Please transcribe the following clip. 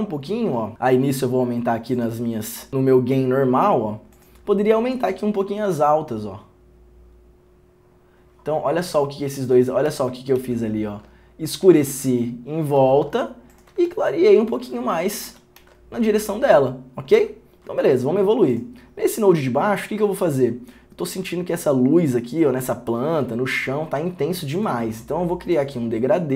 um pouquinho, ó. Aí nisso eu vou aumentar aqui no meu gain normal, ó. Poderia aumentar aqui um pouquinho as altas, ó. Então, olha só o que esses dois, olha só o que eu fiz ali, ó. Escureci em volta e clareei um pouquinho mais na direção dela, ok? Então, beleza, vamos evoluir. Nesse node de baixo, o que eu vou fazer? Eu tô sentindo que essa luz aqui, ó, nessa planta, no chão, tá intenso demais. Então, eu vou criar aqui um degradê.